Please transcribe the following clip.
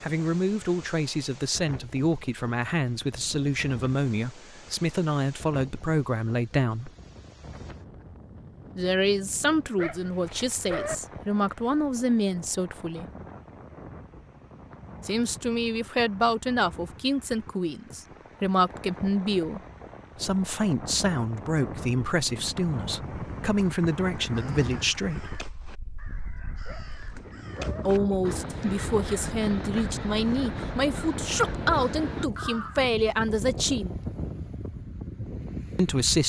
Having removed all traces of the scent of the orchid from our hands with a solution of ammonia, Smith and I had followed the program laid down. "There is some truth in what she says," remarked one of the men thoughtfully. "Seems to me we've heard about enough of kings and queens," remarked Captain Beale. Some faint sound broke the impressive stillness, coming from the direction of the village street. Almost before his hand reached my knee, my foot shot out and took him fairly under the chin. To assist